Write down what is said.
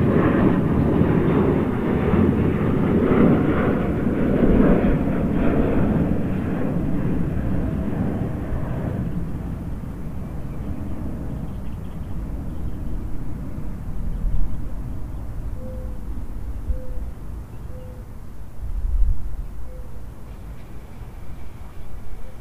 (no speech)